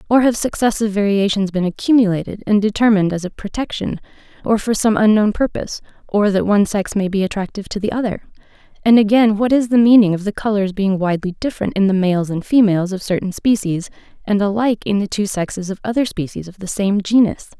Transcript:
Or have successive variations been accumulated and determined as a protection, or for some unknown purpose, or that one sex may be attractive to the other? And again, what is the meaning of the colors being widely different in the males and females of certain species, and alike in the two sexes of other species of the same genus?